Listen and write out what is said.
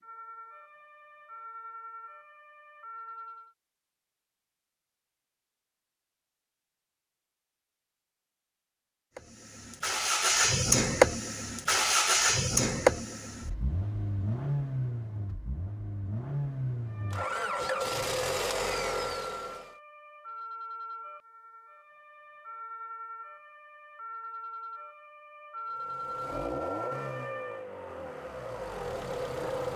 (no speech)